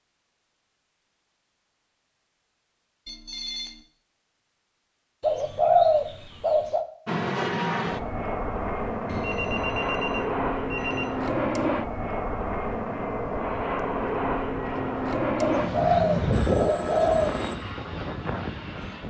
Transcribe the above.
(no speech)